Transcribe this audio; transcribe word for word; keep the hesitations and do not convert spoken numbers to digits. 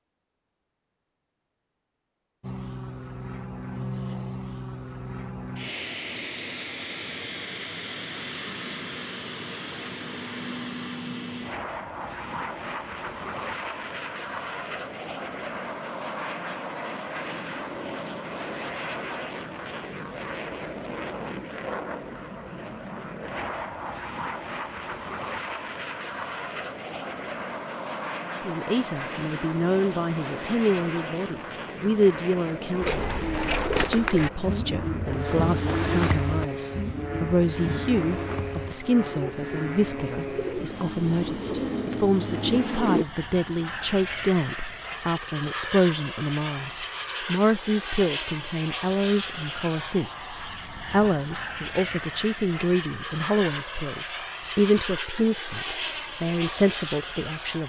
An eater may be known by his attenuated body, withered yellow countenance, stooping posture and glassy sunken eyes. A rosy hue of the skin surface and viscera is often noticed. It forms the chief part of the deadly choke damp after an explosion in a mine. Morrison's pills contain aloes and colocynth. Aloes is also the chief ingredient in Holloway's pills. Even to a pin's point, they are insensible to the action of